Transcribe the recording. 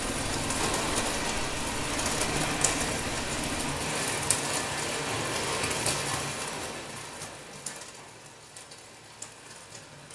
(no speech)